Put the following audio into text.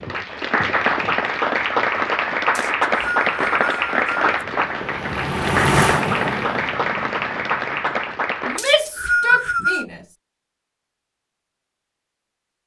(no speech)